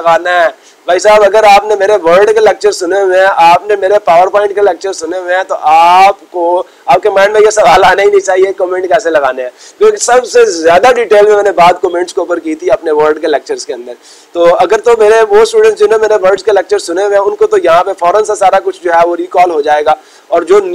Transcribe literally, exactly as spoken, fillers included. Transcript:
लगाना है। भाई साहब अगर आपने मेरे वर्ड के लेक्चर सुने हुए हैं, आपने मेरे पावर पॉइंट के लेक्चर सुने हुए हैं, तो आपको आपके माइंड में ये सवाल आना ही नहीं चाहिए कमेंट कैसे लगाने हैं, क्योंकि सबसे ज्यादा डिटेल में मैंने बात कमेंट्स के ऊपर की थी अपने वर्ड के लेक्चर्स के अंदर। तो अगर तो मेरे वो स्टूडेंट्स जिन्होंने मेरे वर्ड्स के लेक्चर सुने हुए हैं उनको तो यहाँ पे फौरन से सारा कुछ जो है वो रिकॉल हो जाएगा, और जो